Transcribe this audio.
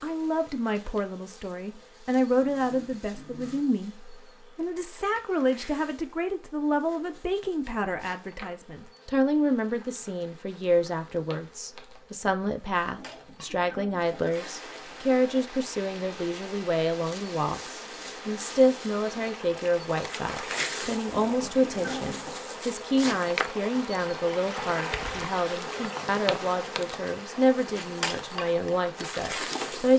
I loved my poor little story, and I wrote it out of the best that was in me. And it is sacrilege to have it degraded to the level of a baking powder advertisement. Tarling remembered the scene for years afterwards. The sunlit path, straggling idlers, carriages pursuing their leisurely way along the walks, and the stiff military figure of Whiteside, standing almost to attention, his keen eyes peering down at the little card he held in a matter of logical terms. Never did mean much in my young life, he said, but I